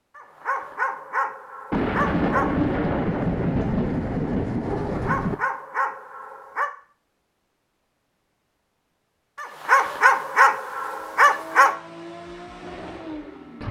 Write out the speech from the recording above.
(no speech)